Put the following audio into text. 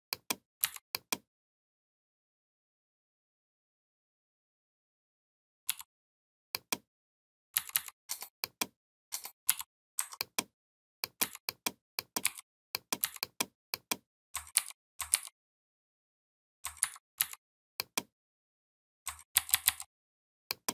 (no speech)